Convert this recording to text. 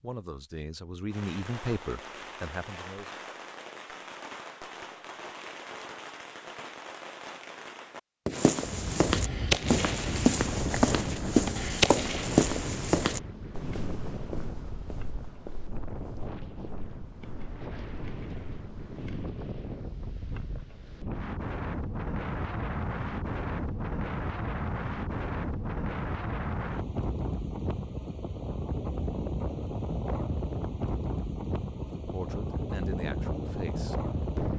One of those days I was reading the evening paper and happened to notice... portrait and in the actual face.